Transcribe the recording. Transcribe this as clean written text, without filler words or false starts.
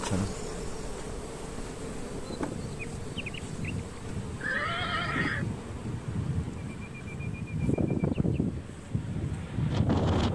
(no speech)